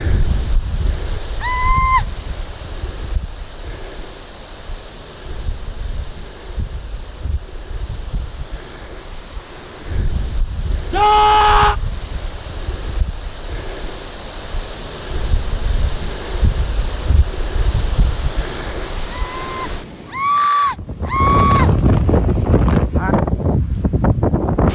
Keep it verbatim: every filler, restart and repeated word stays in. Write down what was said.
(no speech)